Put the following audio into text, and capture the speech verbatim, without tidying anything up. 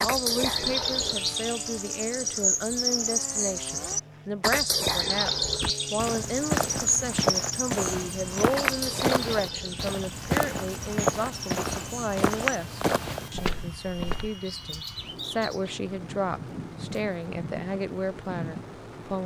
All the loose papers had sailed through the air to an unknown destination. Nebraska, perhaps, while an endless procession of tumbleweed had rolled in the same direction from an apparently inexhaustible supply in the west. Concerning Hugh Diston, sat where she had dropped, staring at the agate ware platter.